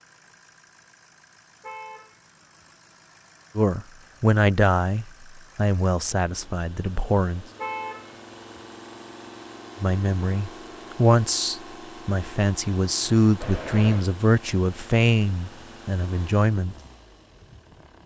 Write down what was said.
Sure, when I die, I am well satisfied that abhorrence, my memory, once my fancy was soothed with dreams of virtue, of fame, and of enjoyment.